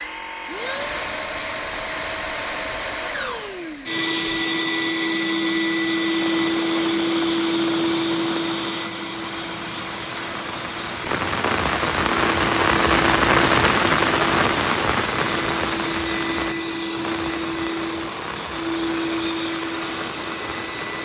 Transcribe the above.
(no speech)